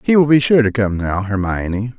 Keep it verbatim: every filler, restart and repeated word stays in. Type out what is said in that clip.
He will be sure to come now, Hermione.